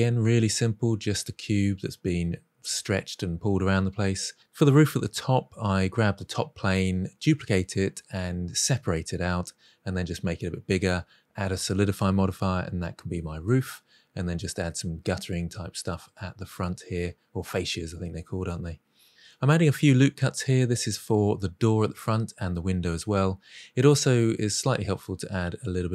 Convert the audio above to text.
Again, really simple, just a cube that's been stretched and pulled around the place. For the roof at the top, I grabbed the top plane, duplicate it and separate it out, and then just make it a bit bigger, add a solidify modifier, and that can be my roof, and then just add some guttering type stuff at the front here, or fascias I think they're called, aren't they? I'm adding a few loop cuts here. This is for the door at the front and the window as well. It also is slightly helpful to add a little bit